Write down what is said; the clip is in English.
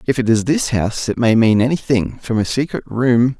If it is this house, it may mean anything, from a secret room